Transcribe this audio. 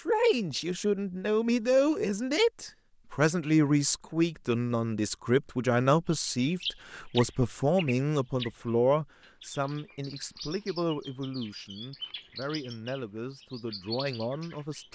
Strange, you shouldn't know me though, isn't it? Presently re-squeaked the nondescript, which I now perceived was performing upon the floor some inexplicable evolution, very analogous to the drawing on of a